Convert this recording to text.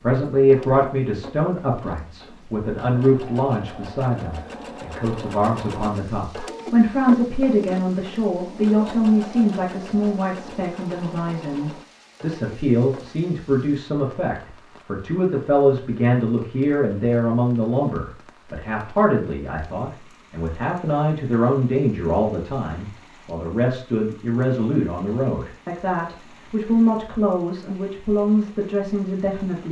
Presently it brought me to stone uprights, with an unroofed launch beside them, and coats of arms upon the top. When Franz appeared again on the shore, the yacht only seemed like a small white speck on the horizon. This appeal seemed to produce some effect, for 2 of the fellows began to look here and there among the lumber, but half-heartedly, I thought, and with half an eye to their own danger all the time, while the rest stood irresolute on the road. Like that, which will not close and which prolongs the dressing indefinitely.